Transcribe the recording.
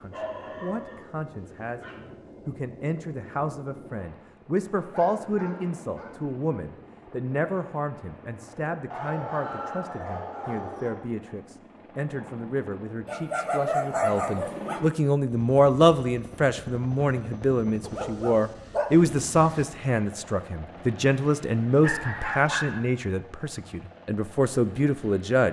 What conscience has who can enter the house of a friend, whisper falsehood and insult to a woman that never harmed him, and stab the kind heart that trusted him? Here the fair Beatrix entered from the river with her cheeks flushing with health and looking only the more lovely and fresh for the mourning habiliments which she wore. It was the softest hand that struck him, the gentlest and most compassionate nature that persecuted, and before so beautiful a judge